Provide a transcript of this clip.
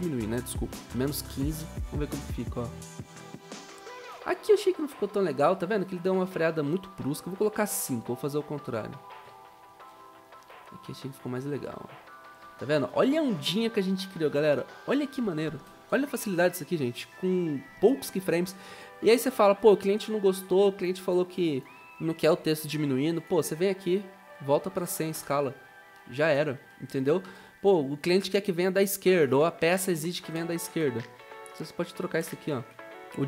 Diminuir, né? Desculpa. Menos 15. Vamos ver como fica, ó. Aqui eu achei que não ficou tão legal, tá vendo? Que ele deu uma freada muito brusca. Vou colocar 5, vou fazer o contrário. Aqui achei que ficou mais legal. Tá vendo? Olha a ondinha que a gente criou, galera. Olha que maneiro. Olha a facilidade disso aqui, gente. Com poucos keyframes. E aí você fala, pô, o cliente não gostou, o cliente falou que não quer o texto diminuindo. Pô, você vem aqui, volta pra 100 escala. Já era, entendeu? Pô, o cliente quer que venha da esquerda, ou a peça exige que venha da esquerda. Você pode trocar isso aqui, ó.